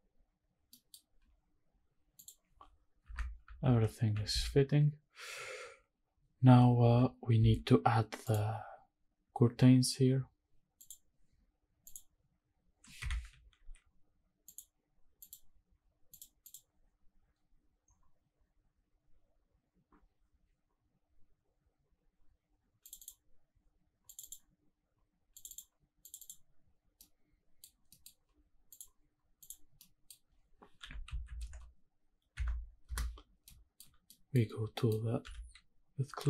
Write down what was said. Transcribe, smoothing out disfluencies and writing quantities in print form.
Everything is fitting. Now we need to add the curtains here. We go to the with